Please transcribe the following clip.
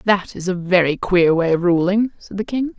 "That is a very queer way of ruling," said the king.